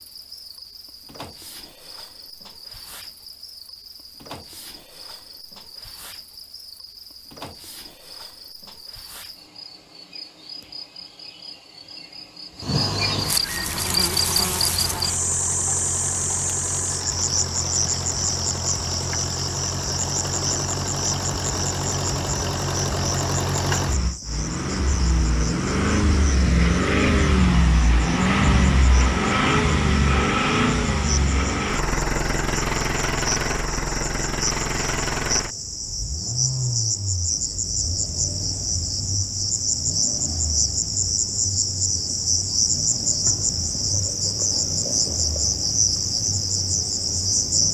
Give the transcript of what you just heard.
(no speech)